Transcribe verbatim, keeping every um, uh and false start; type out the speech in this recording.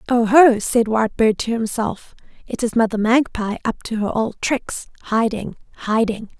"Oh ho," said Whitebird to himself. "It is Mother Magpie up to her old tricks, hiding, hiding."